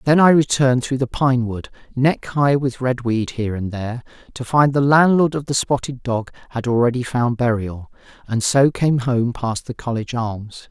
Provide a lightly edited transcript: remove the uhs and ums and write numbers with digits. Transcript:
Then I returned through the pine wood, neck high with red weed here and there, to find the landlord of the Spotted Dog had already found burial, and so came home past the College Arms.